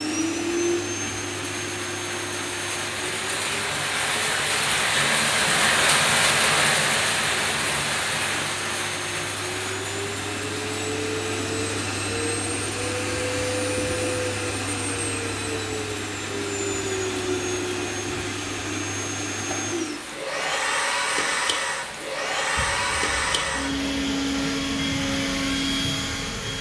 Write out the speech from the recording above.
(no speech)